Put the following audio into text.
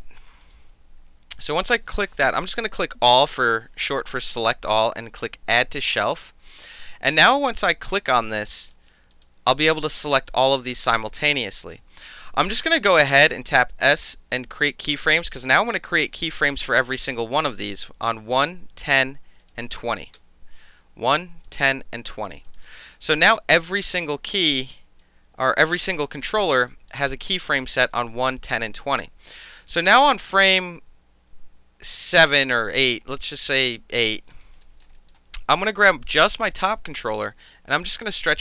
So once I click that, I'm just going to click all for short for select all and click add to shelf. And now once I click on this, I'll be able to select all of these simultaneously. I'm just going to go ahead and tap S and create keyframes, because now I'm going to create keyframes for every single one of these on 1, 10, and 20. 1, 10, and 20. So now every single key, or every single controller, has a keyframe set on 1, 10, and 20. So now on frame 7 or 8, let's just say 8, I'm going to grab just my top controller and I'm just going to stretch